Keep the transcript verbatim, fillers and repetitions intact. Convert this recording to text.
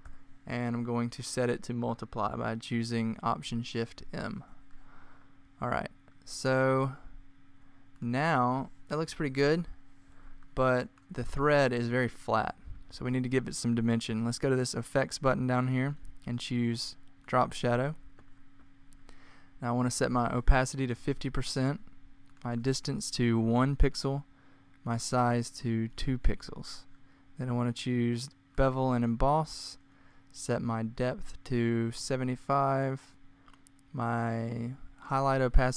and I'm going to set it to multiply by choosing Option Shift M. Alright, so now that looks pretty good, but the thread is very flat, so we need to give it some dimension. Let's go to this Effects button down here and choose Drop Shadow. Now I want to set my opacity to fifty percent, my distance to one pixel, my size to two pixels. Then I want to choose Bevel and Emboss, set my depth to seventy-five, my highlight opacity